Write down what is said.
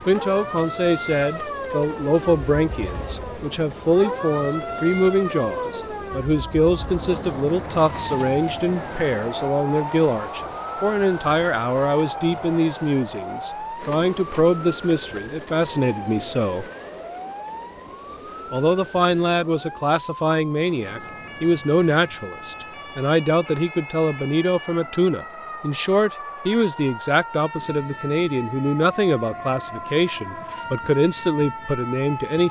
Quinto Conseil said the lophobranchians, which have fully formed, free-moving jaws, but whose gills consist of little tufts arranged in pairs along their gill arches. For an entire hour I was deep in these musings, trying to probe this mystery that fascinated me so. Although the fine lad was a classifying maniac, he was no naturalist, and I doubt that he could tell a bonito from a tuna. In short, he was the exact opposite of the Canadian, who knew nothing about classification, but could instantly put a name to anything